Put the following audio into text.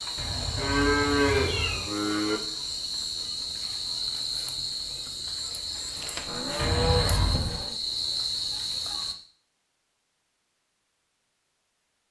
(no speech)